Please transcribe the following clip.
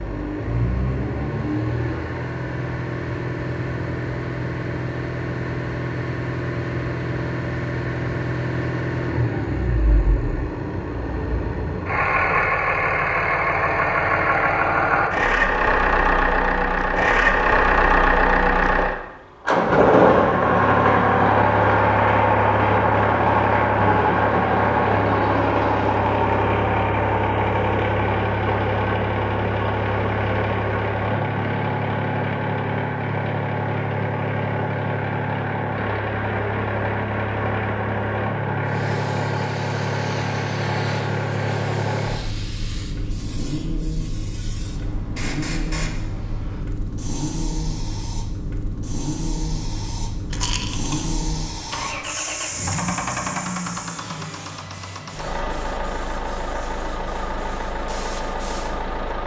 (no speech)